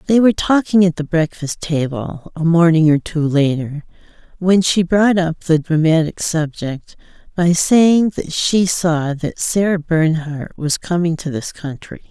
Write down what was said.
They were talking at the breakfast table a morning or two later, when she brought up the dramatic subject by saying that she saw that Sarah Bernhardt was coming to this country.